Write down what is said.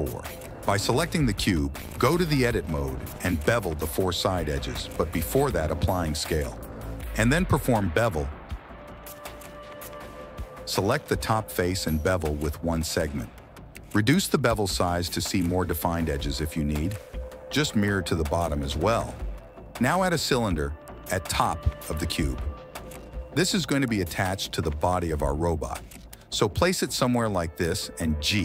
4. By selecting the cube, go to the edit mode and bevel the 4 side edges, but before that applying scale. And then perform bevel. Select the top face and bevel with 1 segment. Reduce the bevel size to see more defined edges if you need. Just mirror to the bottom as well. Now add a cylinder at top of the cube. This is going to be attached to the body of our robot. So place it somewhere like this and G.